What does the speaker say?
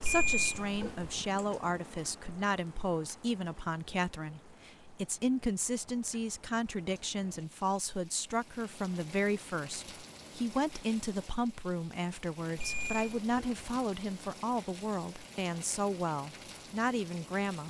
Such a strain of shallow artifice could not impose even upon Catherine. Its inconsistencies, contradictions, and falsehoods struck her from the very first. He went into the pump room afterwards, but I would not have followed him for all the world. And so well. Not even Grandma,